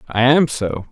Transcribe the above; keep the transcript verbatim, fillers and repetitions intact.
I am so.